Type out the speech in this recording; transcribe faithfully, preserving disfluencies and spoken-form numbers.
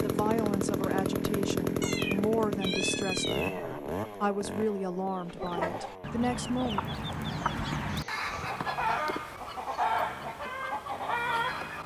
the violence of her agitation more than distressed me. I was really alarmed by it. The next moment,